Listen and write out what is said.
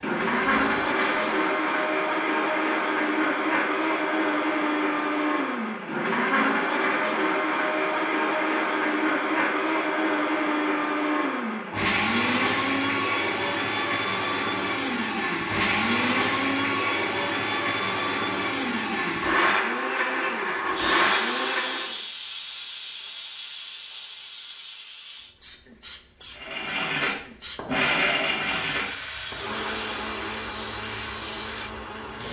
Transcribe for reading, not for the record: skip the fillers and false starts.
(no speech)